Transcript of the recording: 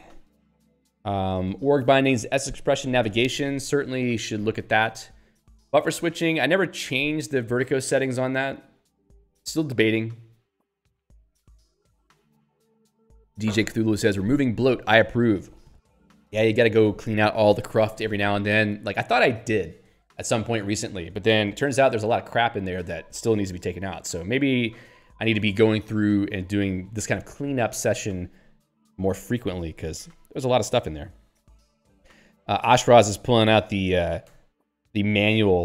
Org bindings, S expression navigation, certainly should look at that. Buffer switching, I never changed the Vertigo settings on that. Still debating. DJ Cthulhu says, removing bloat, I approve. Yeah, you gotta go clean out all the cruft every now and then. Like, I thought I did at some point recently, but then it turns out there's a lot of crap in there that still needs to be taken out. So maybe I need to be going through and doing this kind of cleanup session more frequently, because there's a lot of stuff in there. Ashraz is pulling out the manual